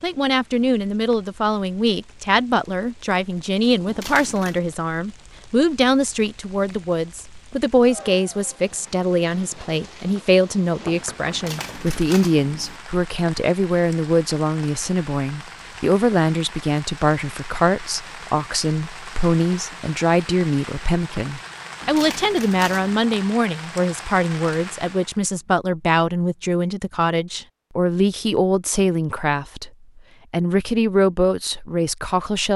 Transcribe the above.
Late one afternoon in the middle of the following week, Tad Butler, driving Ginny and with a parcel under his arm, moved down the street toward the woods. But the boy's gaze was fixed steadily on his plate, and he failed to note the expression. With the Indians, who were camped everywhere in the woods along the Assiniboine, the overlanders began to barter for carts, oxen, ponies, and dried deer meat or pemmican. "I will attend to the matter on Monday morning," were his parting words, at which Mrs. Butler bowed and withdrew into the cottage. Or leaky old sailing craft, and rickety rowboats raised cockleshell